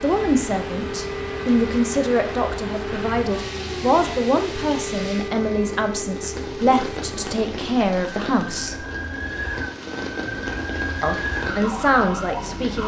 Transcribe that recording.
The woman-servant, whom the considerate doctor had provided, was the one person in Emily's absence left to take care of the house. And sounds like speaking